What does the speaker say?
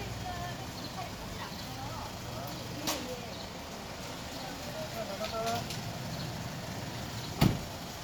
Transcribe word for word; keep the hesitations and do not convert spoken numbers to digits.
(no speech)